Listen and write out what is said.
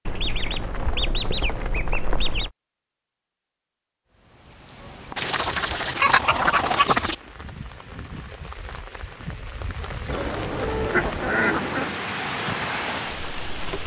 (no speech)